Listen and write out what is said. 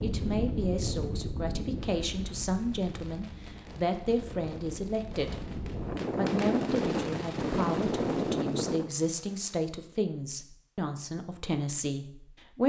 It may be a source of gratification to some gentlemen that their friend is elected, but no individual had the power to produce the existing state of things. Johnson of Tennessee.